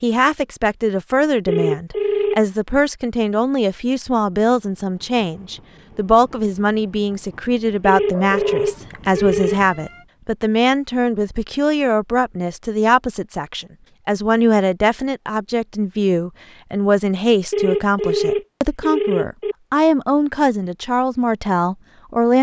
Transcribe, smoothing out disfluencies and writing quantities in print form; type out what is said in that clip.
He half expected a further demand, as the purse contained only a few small bills and some change, the bulk of his money being secreted about the mattress, as was his habit. But the man turned with peculiar abruptness to the opposite section, as one who had a definite object in view and was in haste to accomplish it. "The Conqueror. I am own cousin to Charles Martel, Orlando